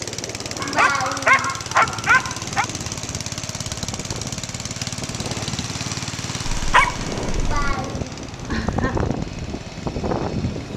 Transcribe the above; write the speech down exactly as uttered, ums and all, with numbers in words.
(no speech)